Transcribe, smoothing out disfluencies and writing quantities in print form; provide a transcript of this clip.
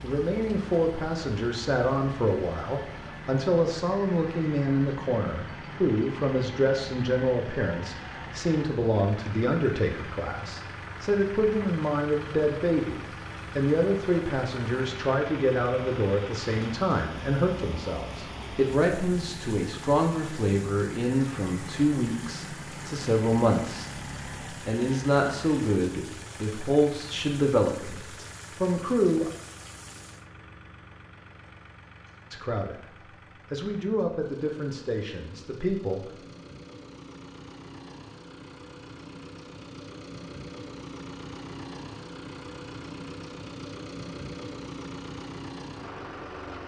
The remaining 4 passengers sat on for a while, until a solemn-looking man in the corner, who, from his dress and general appearance, seemed to belong to the undertaker class, said it put him in mind of a dead baby, and the other 3 passengers tried to get out of the door at the same time and hurt themselves. It ripens to a stronger flavor in from 2 weeks to several months, and is not so good if holes should develop in it. From crew, it's crowded. As we drew up at the different stations, the people